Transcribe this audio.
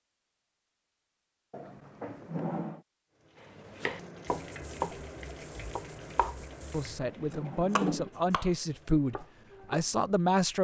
Set with abundance of untasted food. I saw the master